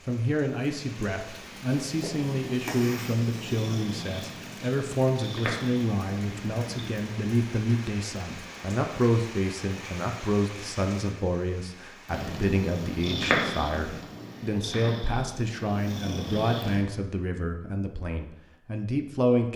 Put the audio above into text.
From here an icy breath, unceasingly issuing from the chill recess, ever forms a glistening line which melts again beneath the midday sun. An uprose basin, and uprose the sons of Boreas at the bidding of the aged sire. Then sailed past his shrine and the broad banks of the river and the plain, and deep flowing